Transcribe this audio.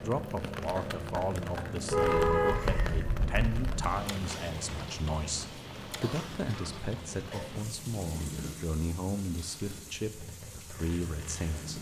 Drop of water falling off the ceiling would have made 10 times as much noise. The doctor and his pet set off once more on their journey home in the swift ship, the 3 Red Saints.